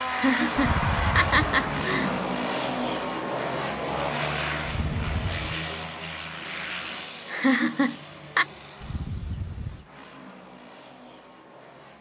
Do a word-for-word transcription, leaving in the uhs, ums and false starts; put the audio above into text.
(no speech)